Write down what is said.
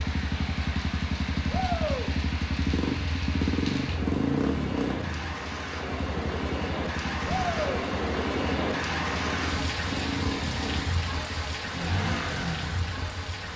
(no speech)